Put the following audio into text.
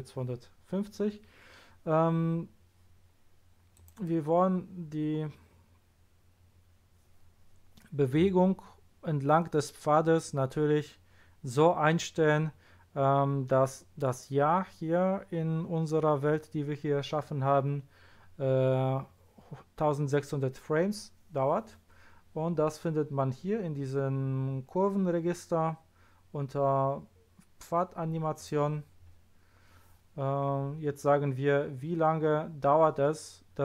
250. Wir wollen die Bewegung entlang des Pfades natürlich so einstellen, dass das Jahr hier in unserer Welt, die wir hier erschaffen haben, 1600 Frames dauert. Und das findet man hier in diesem Kurvenregister unter Pfadanimation. Jetzt sagen wir, wie lange dauert es,